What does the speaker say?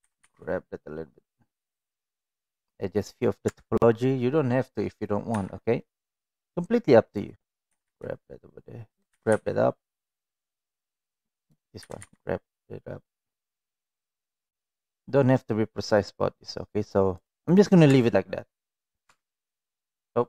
grab that a little bit. Adjust view of the topology. You don't have to if you don't want, okay? Completely up to you. Grab that over there. Grab that up. This one. Grab it up. Don't have to be precise about this, okay? So I'm just going to leave it like that. Oh,